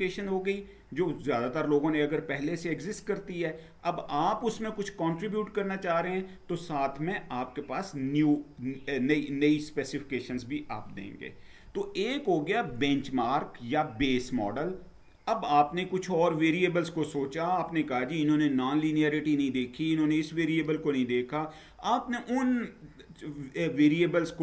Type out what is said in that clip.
Creation हो गई जो ज़्यादातर लोगों ने अगर पहले से एग्जिस्ट करती है, अब आप उसमें कुछ कंट्रीब्यूट करना चाह रहे हैं तो साथ में आपके पास नई स्पेसिफिकेशंस भी आप देंगे। तो एक हो गया बेंचमार्क या बेस मॉडल। अब आपने कुछ और वेरिएबल्स को सोचा, आपने कहा जी इन्होंने नॉन लीनियरिटी नहीं देखी, इन्होंने इस वेरिएबल को नहीं देखा, आपने उन वेरिएबल्स को